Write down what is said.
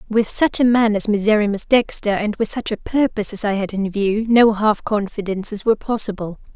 With such a man as Miserrimus Dexter, and with such a purpose as I had in view, no half-confidences were possible.